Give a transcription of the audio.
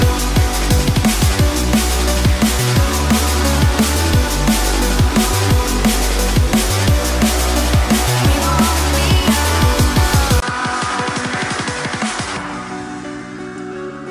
(no speech)